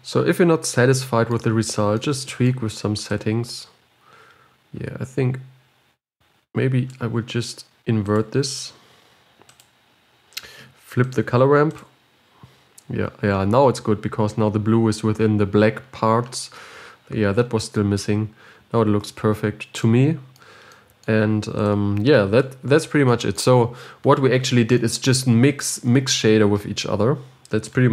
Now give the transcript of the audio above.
So if you're not satisfied with the result, just tweak with some settings. Yeah, I think maybe I would just invert this. Flip the color ramp. Yeah, now it's good because now the blue is within the black parts. Yeah, that was still missing. Now it looks perfect to me. And yeah, that's pretty much it. So what we actually did is just mix shader with each other. That's pretty